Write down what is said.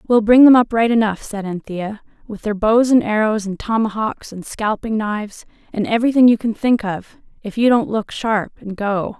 "We'll bring them up right enough," said Anthea, "with their bows and arrows and tomahawks and scalping knives and everything you can think of, if you don't look sharp and go."